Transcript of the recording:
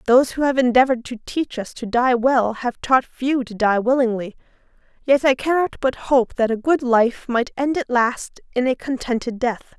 Those who have endeavored to teach us to die well have taught few to die willingly. Yet I cannot but hope that a good life might end at last in a contented death.